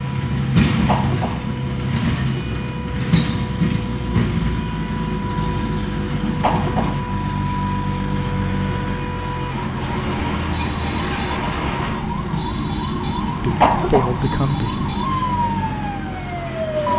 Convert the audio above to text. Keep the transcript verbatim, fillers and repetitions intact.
Voll bekannt.